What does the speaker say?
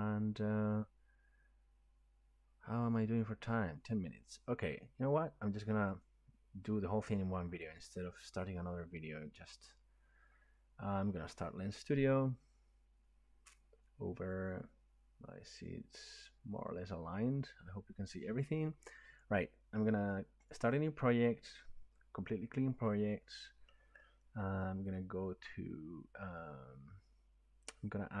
And how am I doing for time? 10 minutes. Okay, you know what? I'm just gonna do the whole thing in one video instead of starting another video. I'm gonna start Lens Studio over. I see it's more or less aligned. I hope you can see everything. Right, I'm gonna start a new project, completely clean project. I'm gonna go to I'm gonna